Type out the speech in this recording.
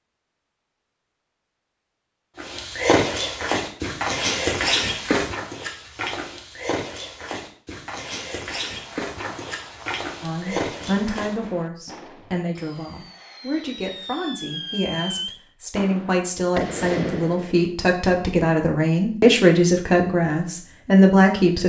On, untied the horse, and they drove off. "Where'd you get Phronsie?" he asked, standing quite still, excited with the little feet tucked up to get out of the rain. "Fish ridges of cut grass, and the black heaps of